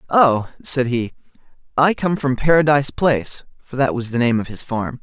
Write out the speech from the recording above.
"Oh," said he, "I come from Paradise Place," for that was the name of his farm.